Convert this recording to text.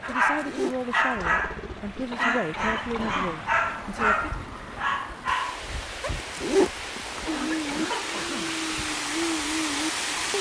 He decided to roll the chariot and put it away carefully in his room until he picked